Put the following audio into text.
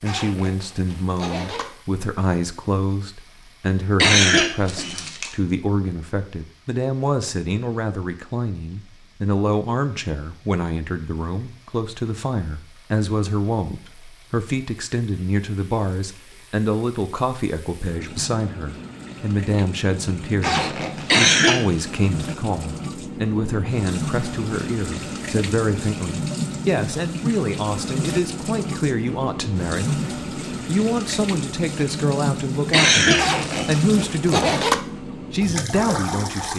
and she winced and moaned, with her eyes closed, and her hand pressed to the organ affected. Madame was sitting, or rather reclining, in a low armchair when I entered the room, close to the fire, as was her wont, her feet extended near to the bars, and a little coffee equipage beside her, and Madame shed some tears, which always came at call, and with her hand pressed to her ear, said very faintly, "Yes, and really, Austin, it is quite clear you ought to marry. You want someone to take this girl out and look after this, and who's to do it? She's a dowdy, don't you see?